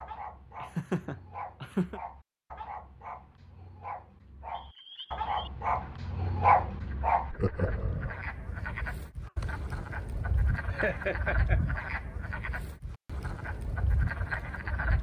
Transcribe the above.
(no speech)